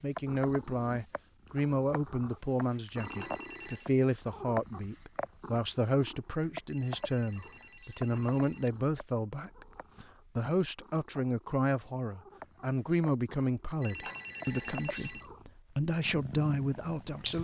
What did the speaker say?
Making no reply, Grimaud opened the poor man's jacket to feel if the heart beat, whilst the host approached in his turn, but in a moment they both fell back, the host uttering a cry of horror, and Grimaud becoming pallid to the country. "And I shall die without absolute